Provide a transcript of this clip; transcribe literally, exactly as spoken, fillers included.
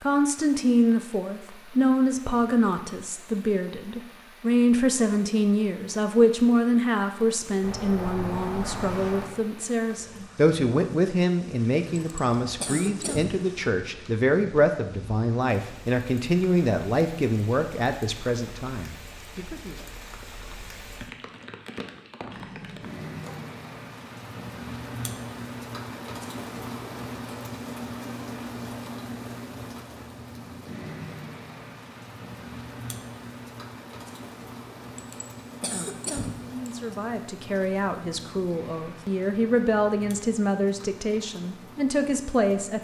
Constantine the Fourth, known as Pogonatus the Bearded, reigned for seventeen years, of which more than half were spent in one long struggle with the Saracens. Those who went with him in making the promise breathed into the church the very breath of divine life and are continuing that life-giving work at this present time. Survived to carry out his cruel oath. Here he rebelled against his mother's dictation and took his place at